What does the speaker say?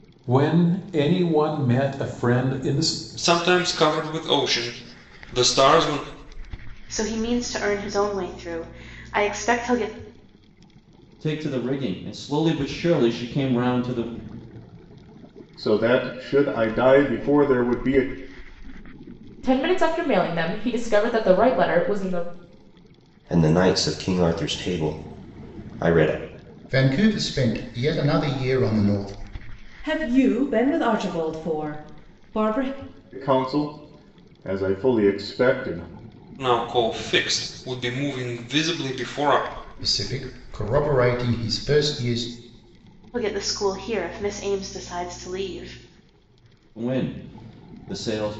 When anyone met a friend in the sometimes covered with ocean, the stars will... So he means to earn his own way through. I expect he'll get... Take to the rigging, and slowly but surely she came round to the... So that, should I die before there would be a... 10 minutes after mailing them, he discovered that the right letter was in the... And the Knights of King Arthur's Table. I read it. Vancouver spent yet another year on the north. Have you been with Archibald for? Barbara? Council, as I fully expected. Now called Fixed, would be moving visibly before us. Pacific, corroborating his first year's... We'll get the school here if Miss Ames decides to leave. When? The sales...